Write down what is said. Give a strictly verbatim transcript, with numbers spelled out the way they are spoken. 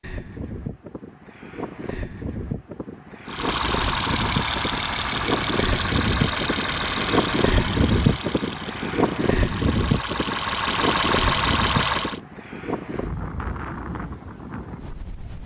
(no speech)